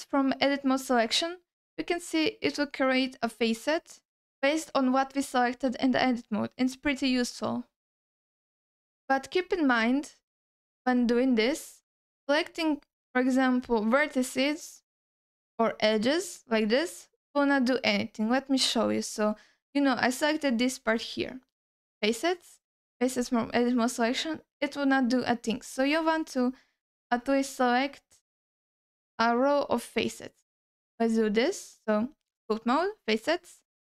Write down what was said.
from Edit Mode Selection, we can see it will create a facet based on what we selected in the edit mode. It's pretty useful. But keep in mind, when doing this, selecting, for example, vertices or edges like this will not do anything. Let me show you. So, I selected this part here. Facets from Edit Mode Selection, it will not do a thing. So you want to at least select a row of facets. Let's do this. So, Sculpt Mode, Facets,